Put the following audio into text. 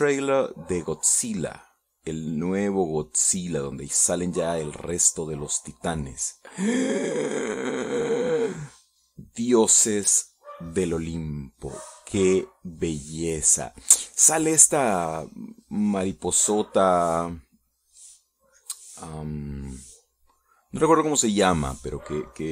trailer de Godzilla, el nuevo Godzilla, donde salen ya el resto de los titanes. Dioses del Olimpo, qué belleza. Sale esta mariposota, no recuerdo cómo se llama, pero que